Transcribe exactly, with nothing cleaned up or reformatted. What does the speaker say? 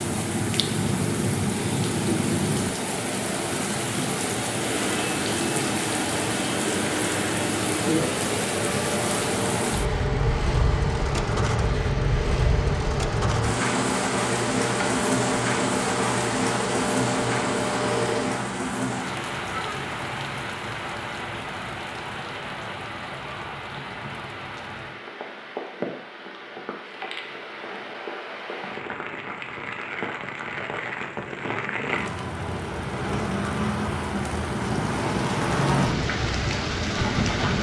(no speech)